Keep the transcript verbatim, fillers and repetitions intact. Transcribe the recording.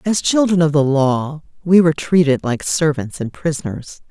As children of the law, we were treated like servants and prisoners.